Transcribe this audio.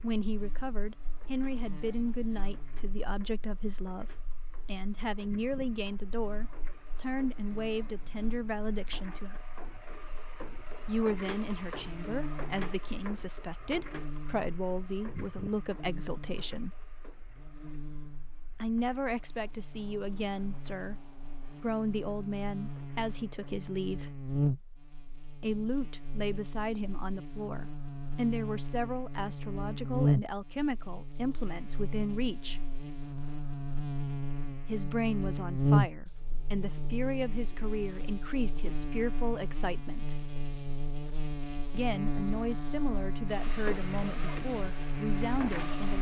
When he recovered, Henry had bidden good night to the object of his love, and, having nearly gained the door, turned and waved a tender valediction to her. "You were then in her chamber, as the king suspected?" cried Wolsey, with a look of exultation. "I never expect to see you again, sir," groaned the old man, as he took his leave. A lute lay beside him on the floor, and there were several astrological and alchemical implements within reach. His brain was on fire, and the fury of his career increased his fearful excitement. Again, a noise similar to that heard a moment before resounded from the